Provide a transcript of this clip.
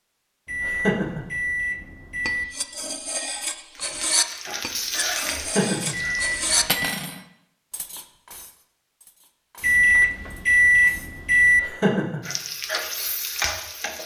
(no speech)